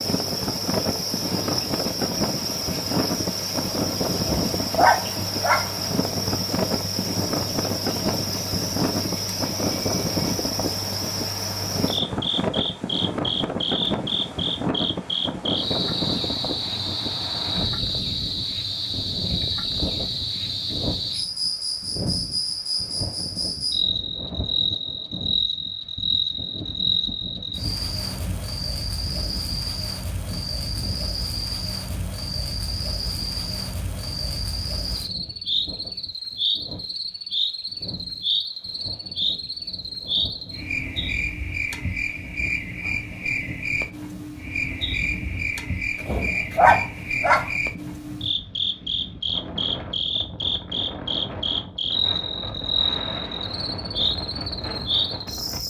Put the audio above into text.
(no speech)